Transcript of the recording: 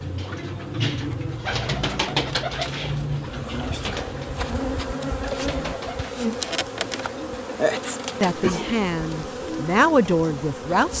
Stepping hand, now adorned with Ralph's